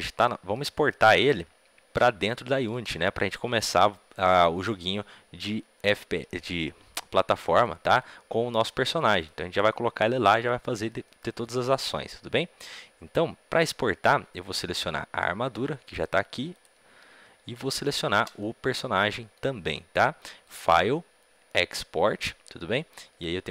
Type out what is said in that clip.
vamos exportar ele para dentro da Unity, né? Para a gente começar o joguinho de plataforma, tá? Com o nosso personagem. Então a gente já vai colocar ele lá e já vai fazer ter todas as ações, tudo bem? Então, para exportar, eu vou selecionar a armadura, que já está aqui, e vou selecionar o personagem também, tá? File, Export, tudo bem? E aí eu tenho